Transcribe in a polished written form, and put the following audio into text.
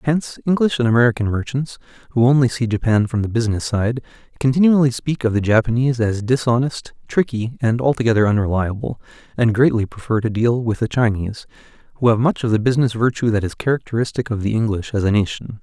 Hence, English and American merchants, who only see Japan from the business side, continually speak of the Japanese as dishonest, tricky, and altogether unreliable, and greatly prefer to deal with the Chinese, who have much of the business virtue that is characteristic of the English as a nation.